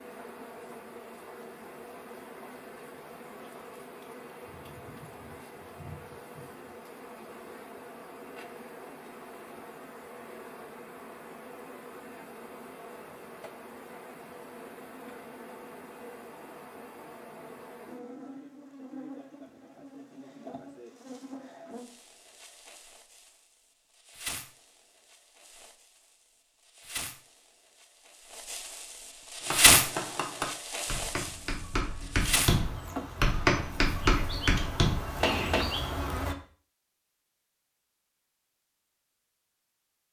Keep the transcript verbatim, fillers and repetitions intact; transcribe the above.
(no speech)